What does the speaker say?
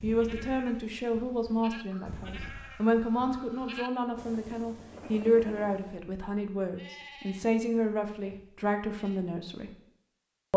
He was determined to show who was master in that house, and when commands could not draw Nanna from the kennel, he lured her out of it with honeyed words, and seizing her roughly, dragged her from the nursery.